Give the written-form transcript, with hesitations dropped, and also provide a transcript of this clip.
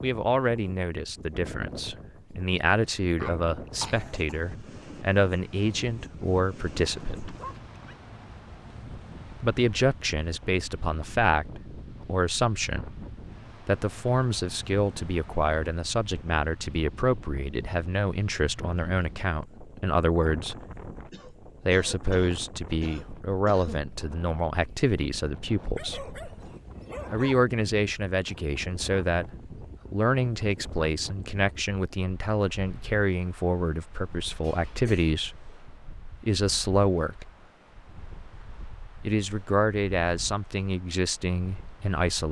We have already noticed the difference in the attitude of a spectator and of an agent or participant. But the objection is based upon the fact, or assumption, that the forms of skill to be acquired and the subject matter to be appropriated have no interest on their own account. In other words, they are supposed to be irrelevant to the normal activities of the pupils. A reorganization of education so that learning takes place in connection with the intelligent carrying forward of purposeful activities is a slow work. It is regarded as something existing in isolation.